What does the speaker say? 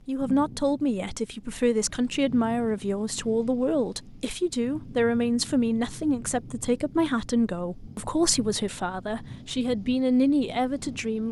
You have not told me yet if you prefer this country admirer of yours to all the world. If you do, there remains for me nothing except to take up my hat and go. Of course he was her father. She had been a ninny ever to dream